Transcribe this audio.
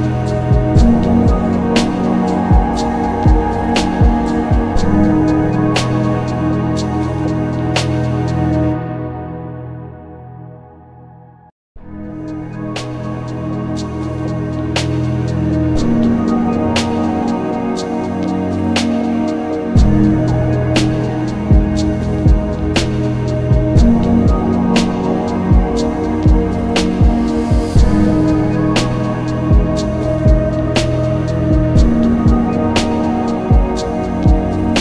(no speech)